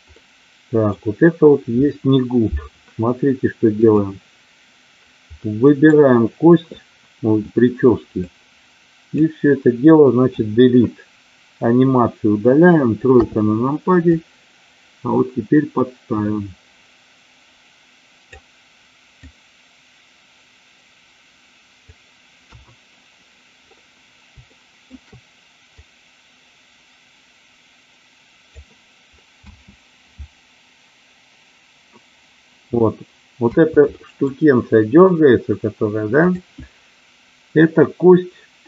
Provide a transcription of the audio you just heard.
Так, вот это вот есть не good. Смотрите, что делаем. Выбираем кость прически. И все это дело, значит, delete. Анимацию удаляем, тройка на нампаде. А вот теперь подставим. Вот эта штукенция дергается, которая, да, это кость